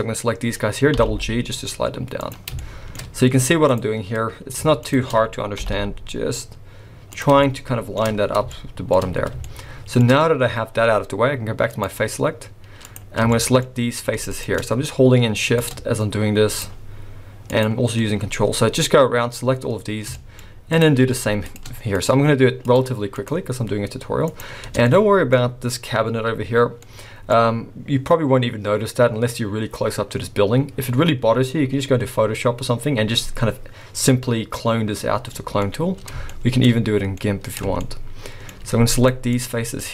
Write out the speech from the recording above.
I'm going to select these guys here, double G, just to slide them down. So you can see what I'm doing here. It's not too hard to understand, just trying to kind of line that up at the bottom there. So now that I have that out of the way, I can go back to my face select. And I'm going to select these faces here. So I'm just holding in Shift as I'm doing this. And I'm also using Control. So I just go around, select all of these, and then do the same here. So I'm going to do it relatively quickly because I'm doing a tutorial. And don't worry about this cabinet over here. You probably won't even notice that unless you're really close up to this building. If it really bothers you, you can just go into Photoshop or something and just kind of simply clone this out of the clone tool. We can even do it in GIMP if you want. So I'm going to select these faces